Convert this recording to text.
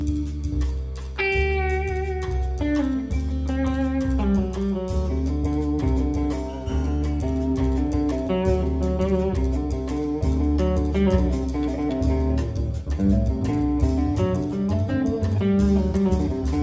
(no speech)